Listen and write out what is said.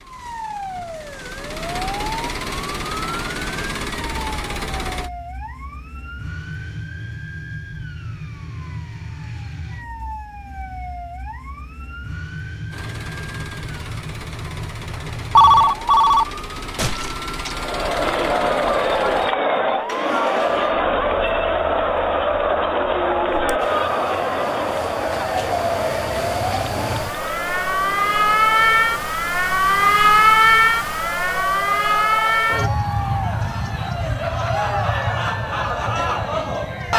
(no speech)